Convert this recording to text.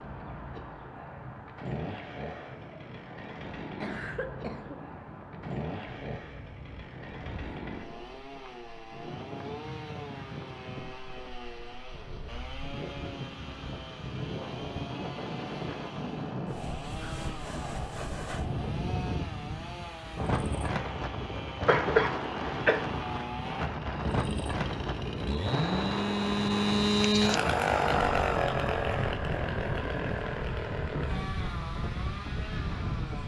(no speech)